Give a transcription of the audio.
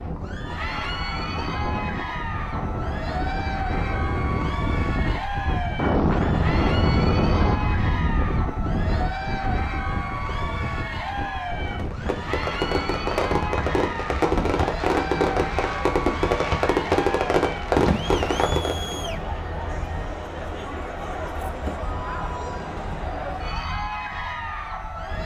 (no speech)